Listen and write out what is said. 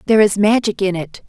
There is magic in it.